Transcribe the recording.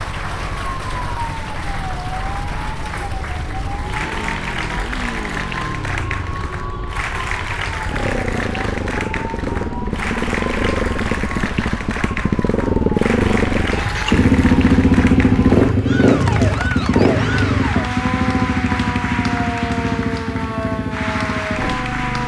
(no speech)